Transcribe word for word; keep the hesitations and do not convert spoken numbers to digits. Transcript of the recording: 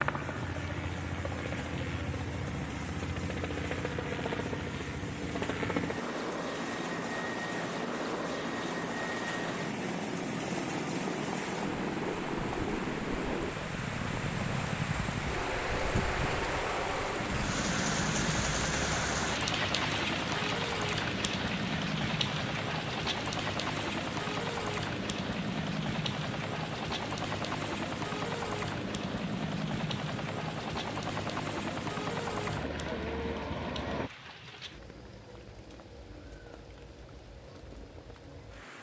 (no speech)